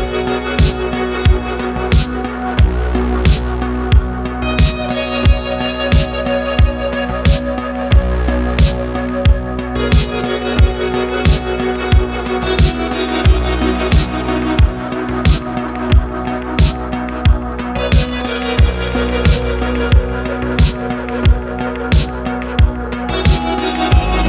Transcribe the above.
(no speech)